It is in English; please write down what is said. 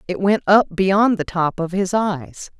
It went up beyond the top of his eyes.